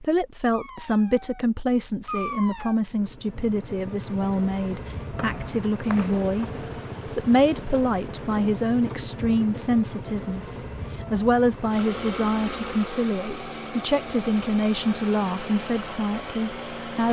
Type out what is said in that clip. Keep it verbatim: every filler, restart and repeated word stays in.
Philip felt some bitter complacency in the promising stupidity of this well-made, active-looking boy, but made polite by his own extreme sensitiveness, as well as by his desire to conciliate, he checked his inclination to laugh, and said quietly, "As